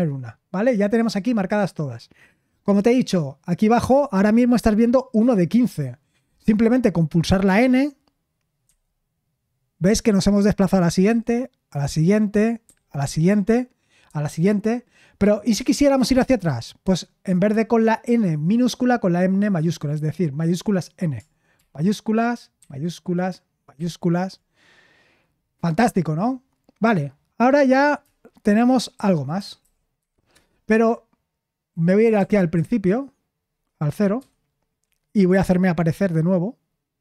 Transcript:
una, ¿vale? Ya tenemos aquí marcadas todas. Como te he dicho, aquí abajo ahora mismo estás viendo 1 de 15. Simplemente con pulsar la N, ves que nos hemos desplazado a la siguiente, a la siguiente, a la siguiente, a la siguiente. Pero, ¿y si quisiéramos ir hacia atrás? Pues en vez de con la N minúscula, con la N mayúscula, es decir, mayúsculas N. Mayúsculas, mayúsculas, mayúsculas. Fantástico, ¿no? Vale, ahora ya tenemos algo más. Pero me voy a ir aquí al principio, al 0, y voy a hacerme aparecer de nuevo.